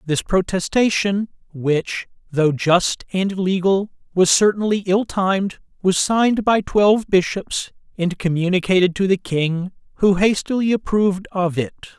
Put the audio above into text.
This protestation, which, though just and legal, was certainly ill-timed, was signed by 12 bishops and communicated to the king, who hastily approved of it.